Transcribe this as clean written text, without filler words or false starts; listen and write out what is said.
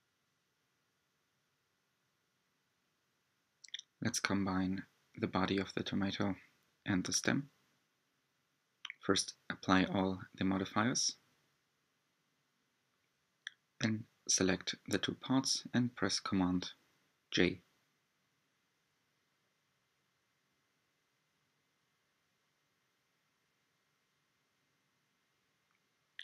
Let's combine the body of the tomato and the stem. First, apply all the modifiers. Then select the two parts and press Command J.